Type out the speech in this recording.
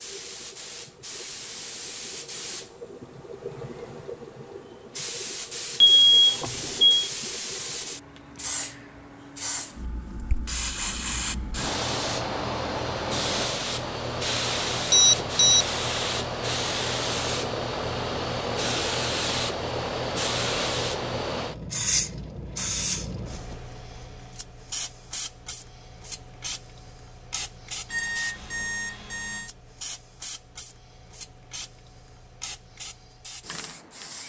(no speech)